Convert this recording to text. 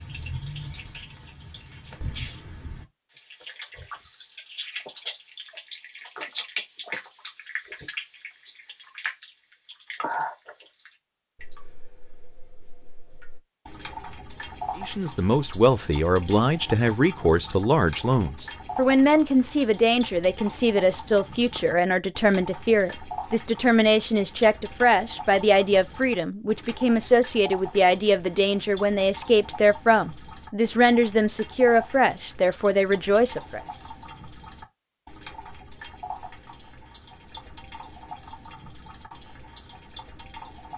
Nations the most wealthy are obliged to have recourse to large loans. For when men conceive a danger, they conceive it as still future and are determined to fear it. This determination is checked afresh by the idea of freedom, which became associated with the idea of the danger when they escaped therefrom. This renders them secure afresh, therefore they rejoice afresh.